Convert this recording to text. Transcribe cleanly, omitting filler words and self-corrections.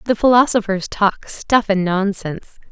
The philosophers talk stuff and nonsense.